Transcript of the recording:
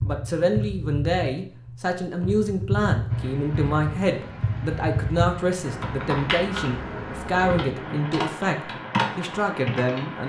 But suddenly one day, such an amusing plan came into my head that I could not resist the temptation of carrying it into effect. He struck at them and